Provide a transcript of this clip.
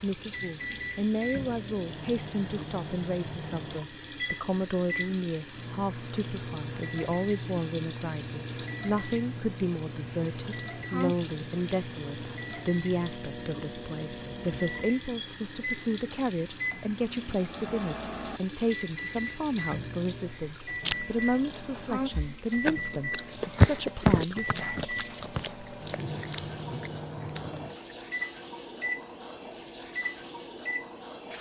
Mrs. Wu and Mary Loiseau hastened to stop and raise the supper. The Commodore drew near, half stupefied as he always was in a crisis. Nothing could be more deserted, lonely, and desolate than the aspect of this place. Their first impulse was to pursue the carriage and get you placed within it, and taken to some farmhouse for assistance, but a moment's reflection convinced them that such a plan was